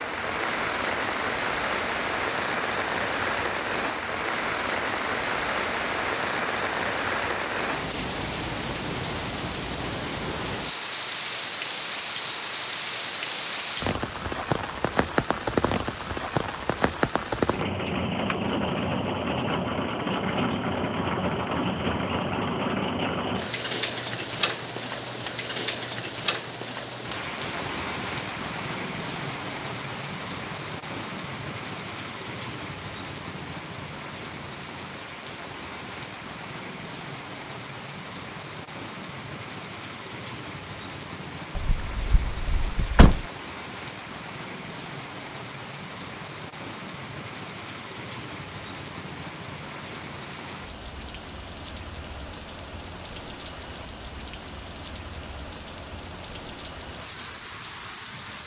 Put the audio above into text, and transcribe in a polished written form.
(no speech)